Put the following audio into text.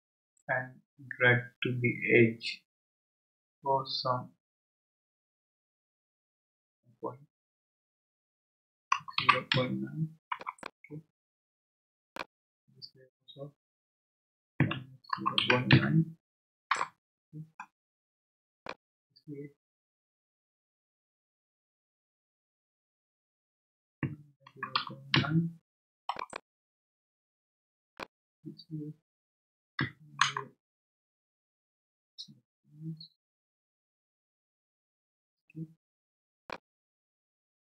and drag to the edge for some point 0.9. Okay. This way also 0.9. Okay. This way.